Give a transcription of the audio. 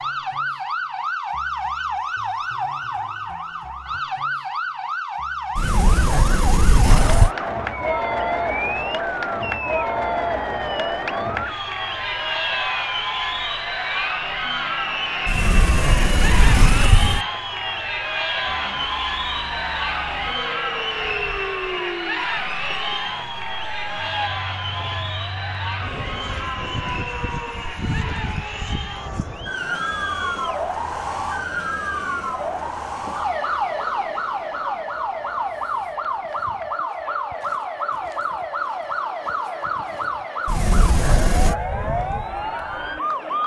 (no speech)